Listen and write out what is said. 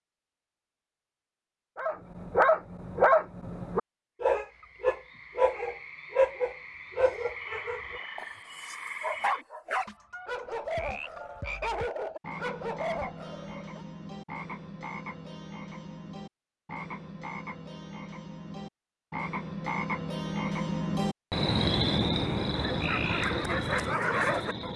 (no speech)